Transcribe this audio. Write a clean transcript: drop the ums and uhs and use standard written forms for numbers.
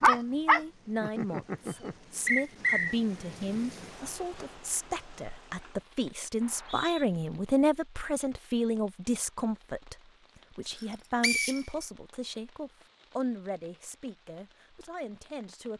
For nearly 9 months, Smith had been to him a sort of spectre at the feast, inspiring him with an ever-present feeling of discomfort, which he had found impossible to shake off. Unready speaker, but I intend to